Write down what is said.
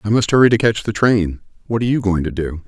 I must hurry to catch the train. What are you going to do?